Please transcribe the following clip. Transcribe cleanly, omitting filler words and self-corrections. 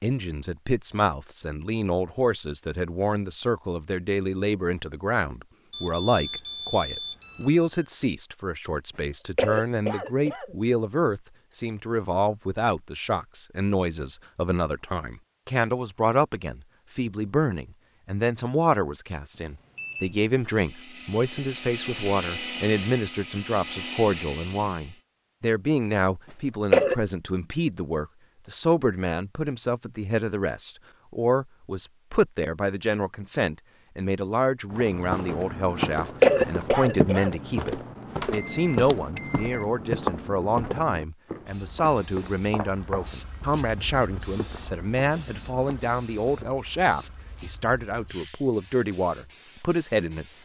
engines at pits' mouths and lean old horses that had worn the circle of their daily labor into the ground were alike quiet. Wheels had ceased for a short space to turn, and the great wheel of earth seemed to revolve without the shocks and noises of another time. The candle was brought up again, feebly burning, and then some water was cast in. They gave him drink, moistened his face with water, and administered some drops of cordial and wine. There being now people enough present to impede the work, the sobered man put himself at the head of the rest, or was put there by the general consent, and made a large ring round the old hell shaft, and appointed men to keep it. They had seen no one, near or distant, for a long time, and the solitude remained unbroken. Comrade shouting to him that a man had fallen down the old hell shaft, he started out to a pool of dirty water, put his head in it,